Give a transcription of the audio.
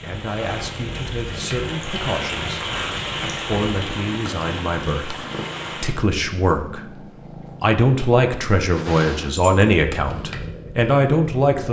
and I ask you to take certain precautions, or let me resign my berth. Ticklish work. I don't like treasure voyages on any account, and I don't like the